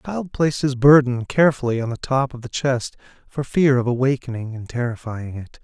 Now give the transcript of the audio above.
Child placed his burden carefully on the top of the chest for fear of awakening and terrifying it.